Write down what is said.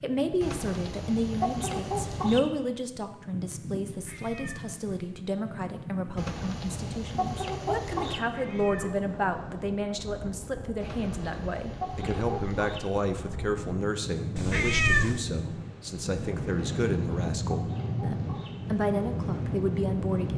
It may be asserted that in the United States, no religious doctrine displays the slightest hostility to democratic and republican institutions. What can the Catholic lords have been about that they managed to let them slip through their hands in that way? I could help him back to life with careful nursing, and I wish to do so, since I think there is good in the rascal. And by 9 o'clock, they would be on board again.